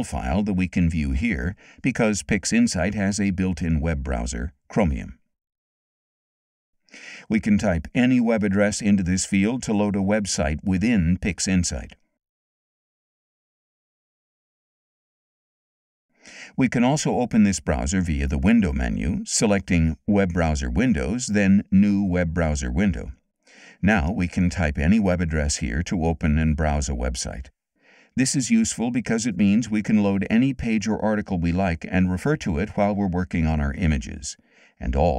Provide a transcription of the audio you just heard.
file that we can view here because PixInsight has a built-in web browser, Chromium. We can type any web address into this field to load a website within PixInsight. We can also open this browser via the Window menu, selecting Web Browser Windows, then New Web Browser Window. Now we can type any web address here to open and browse a website. This is useful because it means we can load any page or article we like and refer to it while we're working on our images. And all